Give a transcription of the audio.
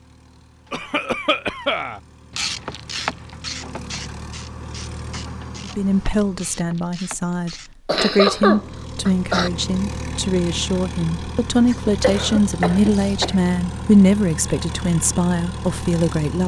He'd been impelled to stand by his side, to greet him, to encourage him, to reassure him. Platonic flirtations of a middle-aged man who never expected to inspire or feel a great love.